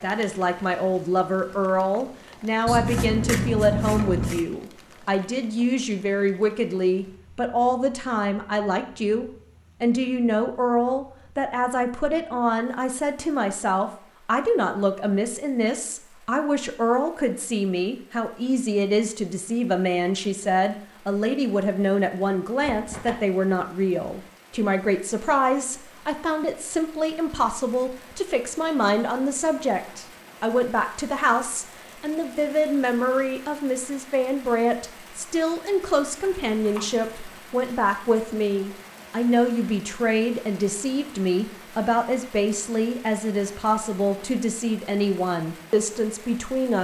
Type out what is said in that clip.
That is like my old lover, Earl. Now I begin to feel at home with you. I did use you very wickedly, but all the time I liked you. And do you know, Earl, that as I put it on, I said to myself, I do not look amiss in this. I wish Earl could see me. How easy it is to deceive a man, she said. A lady would have known at one glance that they were not real. To my great surprise, I found it simply impossible to fix my mind on the subject. I went back to the house, and the vivid memory of Mrs. Van Brandt, still in close companionship, went back with me. I know you betrayed and deceived me about as basely as it is possible to deceive anyone. Distance between us